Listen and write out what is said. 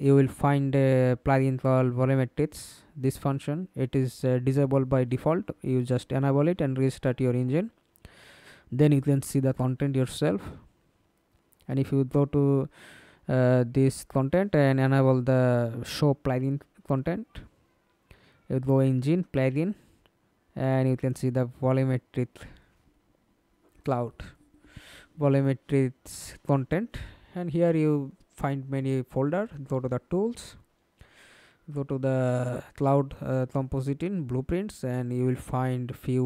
you will find a plugin called volumetrics. This function, it is disabled by default. You just enable it and restart your engine, then you can see the content yourself. And if you go to this content and enable the show plugin content, you go engine plugin and you can see the volumetric cloud, volumetrics content, and here you find many folder. Go to the tools, go to the cloud compositing blueprints, and you will find few